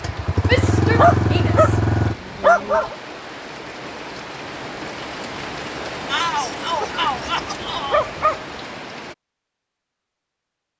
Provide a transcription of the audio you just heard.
Mr. Penis. Ow, ow, ow, ow, ow.